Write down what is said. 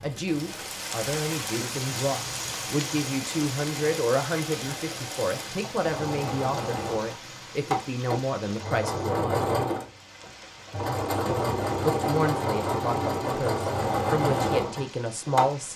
A Jew, are there any Jews in Blois, would give you 200 or 150 for it. Take whatever may be offered for it, if it be no more than the price of your life. Looked mournfully at the bucket of the purse, from which he had taken a small